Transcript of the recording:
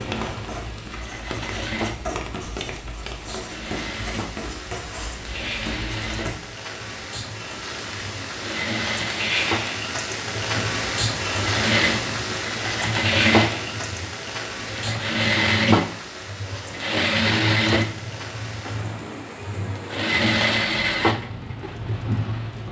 (no speech)